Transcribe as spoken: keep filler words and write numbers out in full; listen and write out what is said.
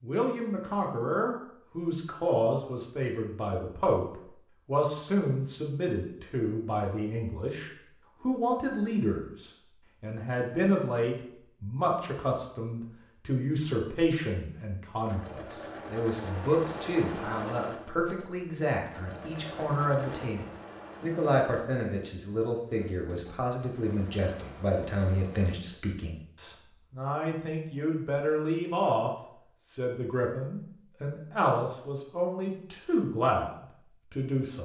William the Conqueror, whose cause was favored by the Pope, was soon submitted to by the English, who wanted leaders, and had been of late much accustomed to usurpation and conquest. There were some books, too, piled up perfectly exact on each corner of the table. Nikolai Parfenovich's little figure was positively majestic by the time he had finished speaking. "I think you'd better leave off," said the Gryphon, and Alice was only too glad to do so.